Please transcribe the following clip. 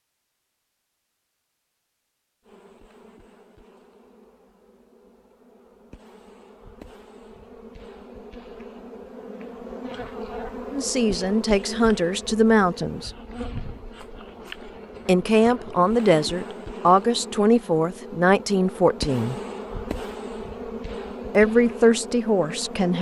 The season takes hunters to the mountains. In Camp on the Desert, August 24th, 1914. Every thirsty horse can